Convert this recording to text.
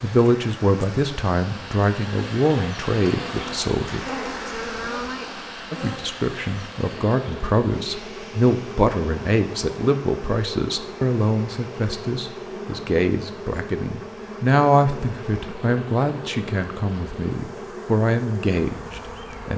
The villagers were by this time driving a roaring trade with the soldier. Every description of garden produce, milk, butter, and eggs at liberal prices. Alone, said Festus, his gaze blackening. Now I think of it, I am glad she can't come with me, for I am engaged, and